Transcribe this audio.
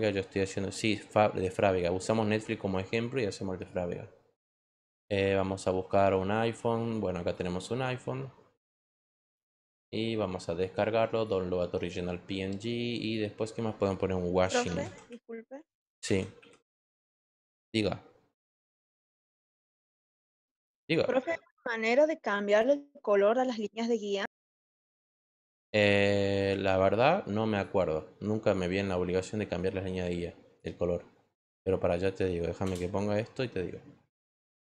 Yo estoy haciendo, sí, de Frávega. Usamos Netflix como ejemplo y hacemos el de Frávega. Vamos a buscar un iPhone. Bueno, acá tenemos un iPhone. Y vamos a descargarlo, download original PNG. Y después, ¿qué más podemos poner? Un washing. ¿Profe? Disculpe. Sí. Diga. Profe, ¿manera de cambiarle el color a las líneas de guía? La verdad no me acuerdo. Nunca me vi en la obligación de cambiar las líneas de guía, el color. Pero para allá te digo, déjame que ponga esto y te digo.